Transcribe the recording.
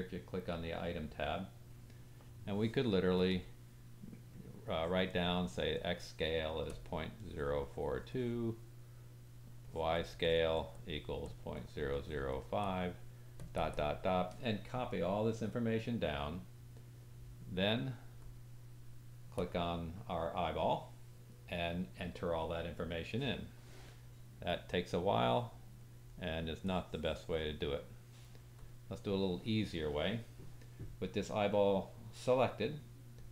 You click on the item tab, and we could literally write down, say X scale is 0.042, Y scale equals 0.005, ... and copy all this information down. Then click on our eyeball and enter all that information in. That takes a while and is not the best way to do it. Let's do a little easier way. With this eyeball selected,